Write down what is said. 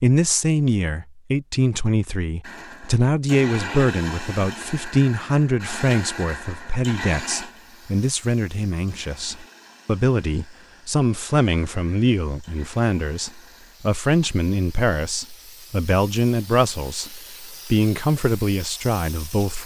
In this same year, 1823, Thénardier was burdened with about 1,500 francs worth of petty debts, and this rendered him anxious. Nobility, some Fleming from Lille in Flanders, a Frenchman in Paris, a Belgian at Brussels, being comfortably astride of both